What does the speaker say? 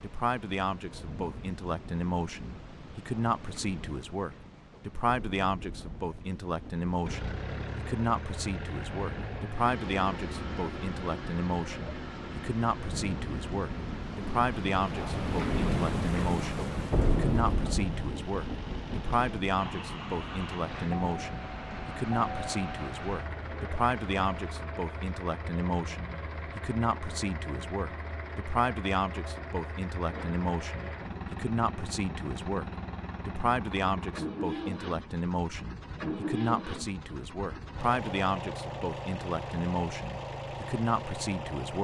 Deprived of the objects of both intellect and emotion, he could not proceed to his work. Deprived of the objects of both intellect and emotion, he could not proceed to his work. Deprived of the objects of both intellect and emotion, he could not proceed to his work. Deprived of the objects of both intellect and emotion, he could not proceed to his work. Deprived of the objects of both intellect and emotion, he could not proceed to his work. Deprived of the objects of both intellect and emotion, he could not proceed to his work. Deprived of the objects of both intellect and emotion, he could not proceed to his work. Deprived of the objects of both intellect and emotion, he could not proceed to his work. Deprived of the objects of both intellect and emotion, he could not proceed to his work.